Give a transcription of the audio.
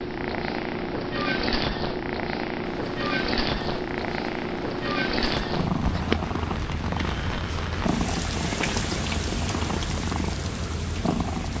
(no speech)